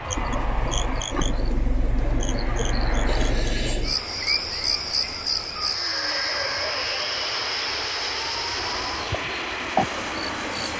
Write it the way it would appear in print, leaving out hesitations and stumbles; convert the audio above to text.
(no speech)